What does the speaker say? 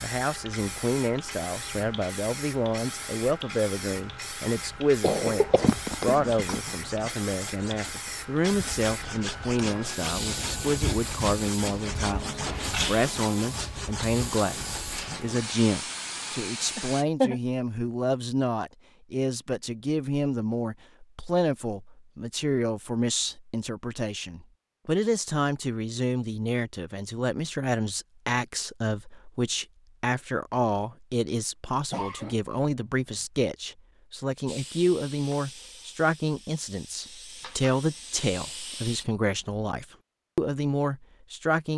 The house is in Queen Anne style, surrounded by velvety lawns, a wealth of evergreen, and exquisite plants, brought over from South America and Africa. The room itself in the Queen Anne style with exquisite wood carving marble tiles, brass ornaments, and painted glass is a gem. To explain to him who loves not is but to give him the more plentiful material for misinterpretation. But it is time to resume the narrative and to let Mr. Adams' acts, of which, after all, it is possible to give only the briefest sketch, selecting a few of the more striking incidents, tell the tale of his congressional life.